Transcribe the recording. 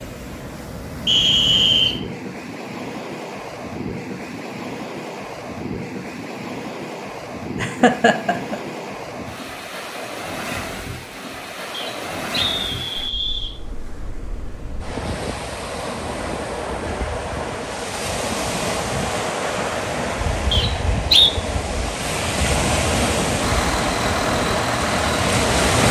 (no speech)